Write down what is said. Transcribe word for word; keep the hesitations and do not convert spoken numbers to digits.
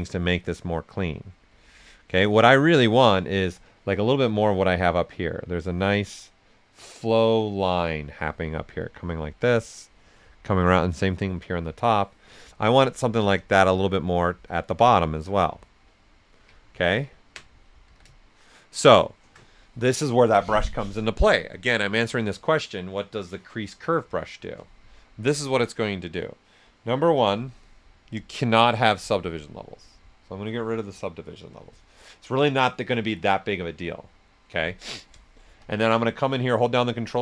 to make this more clean. Okay, what I really want is like a little bit more of what I have up here. There's a nice flow line happening up here, coming like this, coming around, and same thing up here on the top. I want it something like that a little bit more at the bottom as well. Okay, so this is where that brush comes into play. Again, I'm answering this question, what does the crease curve brush do? This is what it's going to do. Number one, you cannot have subdivision levels. So I'm going to get rid of the subdivision levels. It's really not going to be that big of a deal. Okay, and then I'm going to come in here, hold down the control